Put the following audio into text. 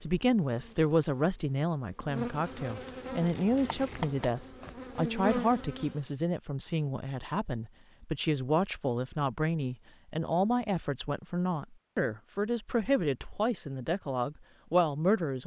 To begin with, there was a rusty nail in my clam cocktail, and it nearly choked me to death. I tried hard to keep Mrs. Innitt from seeing what had happened, but she is watchful if not brainy, and all my efforts went for naught. For it is prohibited twice in the Decalogue, while murder is